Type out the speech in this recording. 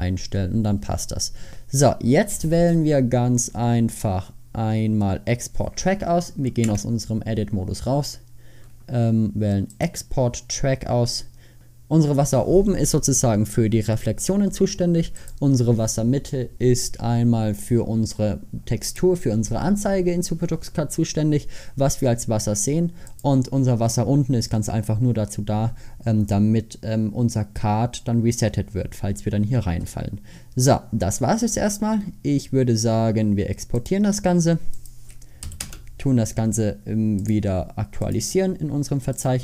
einstellen und dann passt das. So, jetzt wählen wir ganz einfach einmal Export Track aus. Wir gehen aus unserem Edit-Modus raus, wählen Export Track aus. Unsere Wasser oben ist sozusagen für die Reflexionen zuständig. Unsere Wassermitte ist einmal für unsere Textur, für unsere Anzeige in SuperTuxCAD zuständig, was wir als Wasser sehen. Und unser Wasser unten ist ganz einfach nur dazu da, damit unser Card dann resettet wird, falls wir dann hier reinfallen. So, das war es jetzt erstmal. Ich würde sagen, wir exportieren das Ganze, tun das Ganze wieder aktualisieren in unserem Verzeichnis.